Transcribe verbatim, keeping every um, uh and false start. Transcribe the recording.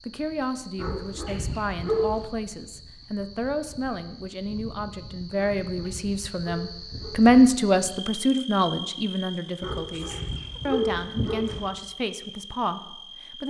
The curiosity with which they spy into all places, and the thorough smelling which any new object invariably receives from them, commends to us the pursuit of knowledge even under difficulties. He rode down and began to wash his face with his paw, but